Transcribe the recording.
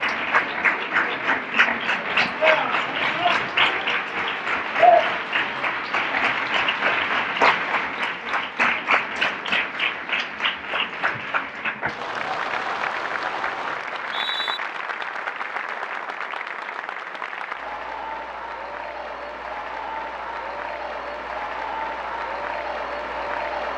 (no speech)